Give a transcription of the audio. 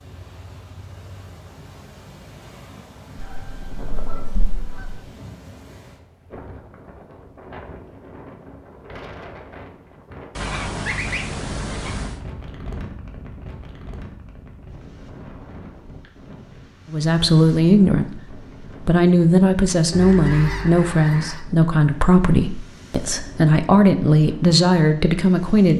I was absolutely ignorant, but I knew that I possessed no money, no friends, no kind of property, and I ardently desired to become acquainted